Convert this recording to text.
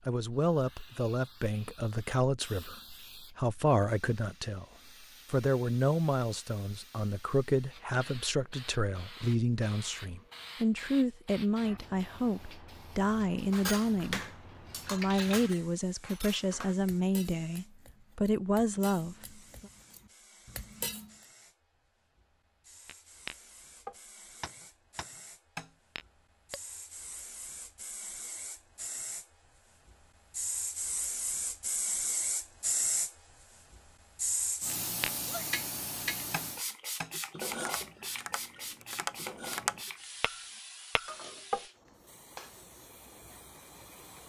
I was well up the left bank of the Cowlitz River. How far I could not tell, for there were no milestones on the crooked, half-obstructed trail leading downstream. In truth, it might, I hoped, die in the dawning, for my lady was as capricious as a May day, but it was love.